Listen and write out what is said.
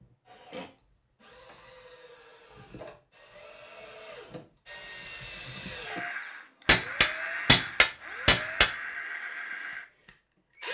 (no speech)